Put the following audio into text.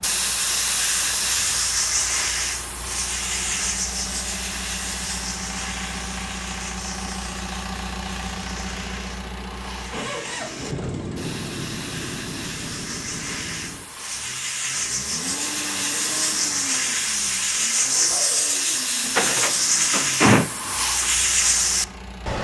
(no speech)